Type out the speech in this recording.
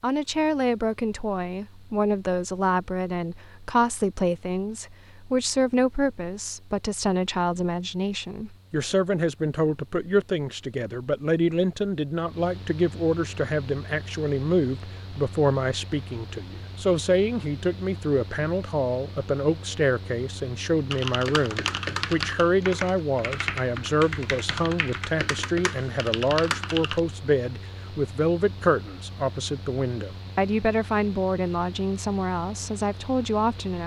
On a chair lay a broken toy, one of those elaborate and costly playthings which serve no purpose but to stun a child's imagination. Your servant has been told to put your things together, but Lady Linton did not like to give orders to have them actually moved before my speaking to you. So saying, he took me through a paneled hall, up an oak staircase, and showed me my room, which, hurried as I was, I observed was hung with tapestry and had a large four-post bed with velvet curtains opposite the window. You'd better find board and lodging somewhere else, as I've told you often enough.